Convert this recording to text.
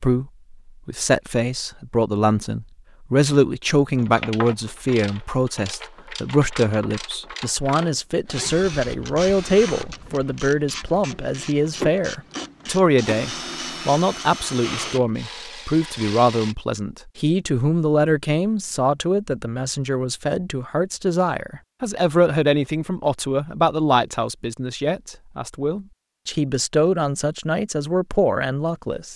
Prue, with set face, had brought the lantern, resolutely choking back the words of fear and protest that rushed to her lips. The swan is fit to serve at a royal table, for the bird is plump as he is fair. Victoria Day, while not absolutely stormy, proved to be rather unpleasant. He to whom the letter came saw to it that the messenger was fed to heart's desire. "Has Everett heard anything from Ottawa about the lighthouse business yet?" asked Will. "He bestowed on such knights as were poor and luckless."